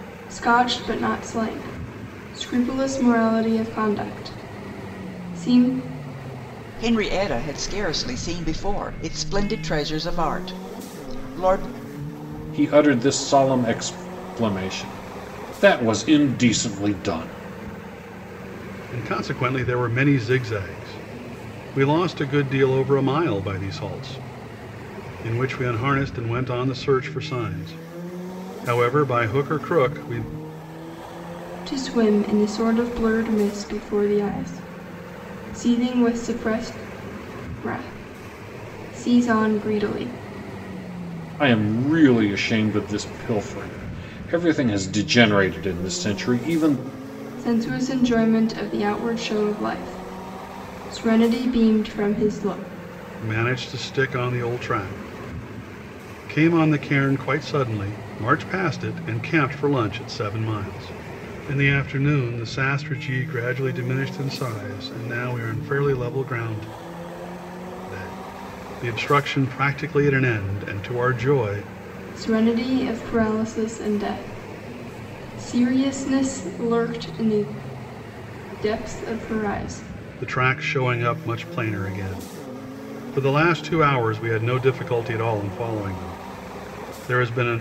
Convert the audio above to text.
scotched but not slang, scrupulous morality of conduct. Seem Henrietta had scarcely seen before its splendid treasures of art. Lord... He uttered this solemn exclamation. That was indecently done. And consequently there were many zigzags. We lost a good deal over a mile by these halts, in which we unharnessed and went on the search for signs. However, by hook or crook, we... To swim in the sort of blurred mist before the eyes, seething with suppressed wrath, sees on greedily. I am really ashamed of this pilfering. Everything has degenerated in this century, even sensuous enjoyment of the outward show of life. Serenity beamed from his look. Managed to stick on the old track. Came on the cairn quite suddenly, marched past it, and camped for lunch at 7 miles. In the afternoon, the sastrugi gradually diminished in size, and now we are on fairly level ground. The obstruction practically at an end, and to our joy, serenity of paralysis and death. Seriousness lurked in the depths of her eyes. The track showing up much plainer again. For the last 2 hours we had no difficulty at all in following them. There has been